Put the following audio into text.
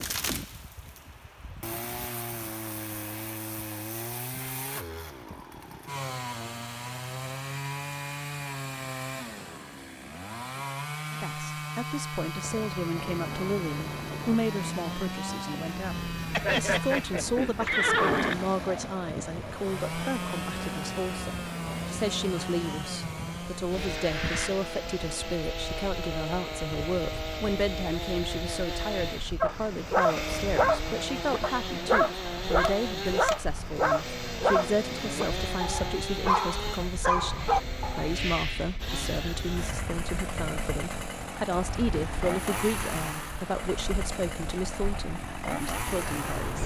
At this point, a saleswoman came up to Lillian, who made her small purchases and went out. Mrs. Thornton saw the battle spirit in Margaret's eyes, and it called up her combativeness also. She says she must leave us, that her lover's death has so affected her spirit she can't give her heart to her work. When bedtime came, she was so tired that she could hardly crawl upstairs, but she felt happy too, for the day had been a successful one. She exerted herself to find subjects of interest for conversation. Praised Martha, the servant whom Mrs. Thornton had found for them, had asked Edith for a little Greek iron, about which she had spoken to Miss Thornton, and quilting berries.